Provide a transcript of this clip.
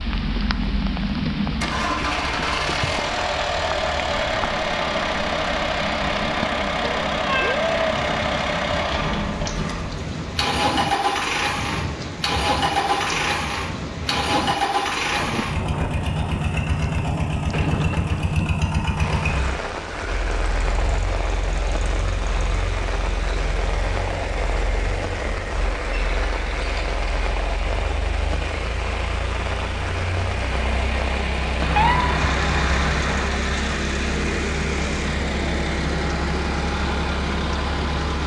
(no speech)